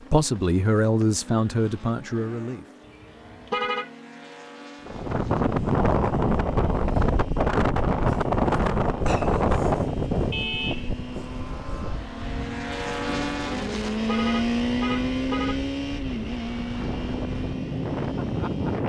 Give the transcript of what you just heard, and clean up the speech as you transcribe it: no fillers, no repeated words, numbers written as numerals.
Possibly her elders found her departure a relief.